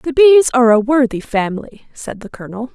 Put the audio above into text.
"The bees are a worthy family," said the colonel.